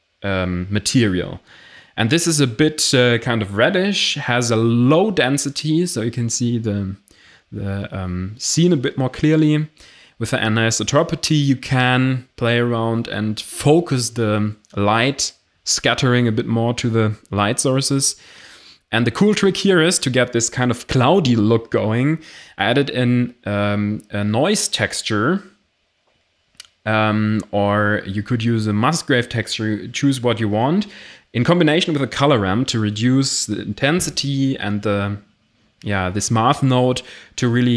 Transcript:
material. And this is a bit kind of reddish, has a low density, so you can see the scene a bit more clearly. With the anisotropy, you can play around and focus the light scattering a bit more to the light sources. And the cool trick here is to get this kind of cloudy look going. I added in a noise texture, or you could use a Musgrave texture, choose what you want, in combination with a color ramp to reduce the intensity and the this math node to really